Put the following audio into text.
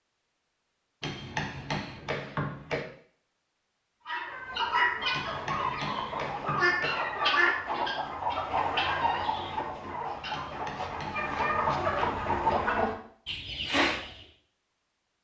(no speech)